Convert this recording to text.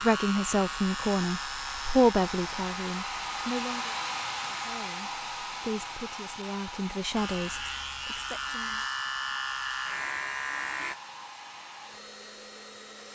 dragging herself from the corner. Poor Beverly Calhoun, no longer the heroine, gazed piteously out into the shadows, expecting